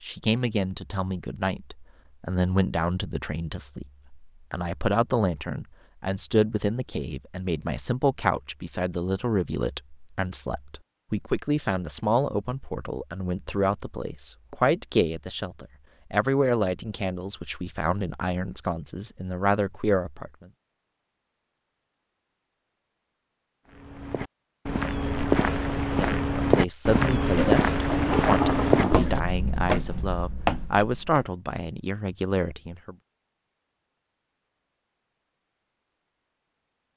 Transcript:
She came again to tell me good night, and then went down to the train to sleep. And I put out the lantern, and stood within the cave, and made my simple couch beside the little rivulet, and slept. We quickly found a small open portal, and went throughout the place, quite gay at the shelter, everywhere lighting candles which we found in iron sconces in the rather queer apartment. Thence a place suddenly possessed and haunted by the dying eyes of love. I was startled by an irregularity in her